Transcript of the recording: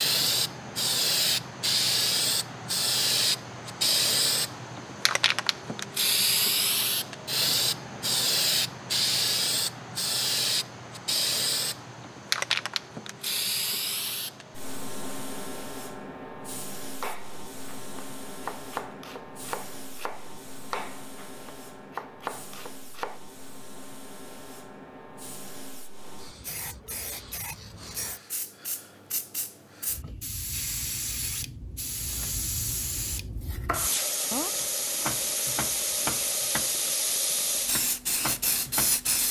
(no speech)